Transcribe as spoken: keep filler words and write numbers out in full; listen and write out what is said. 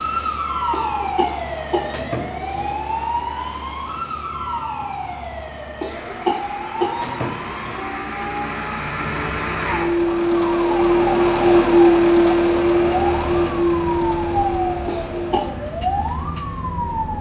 (no speech)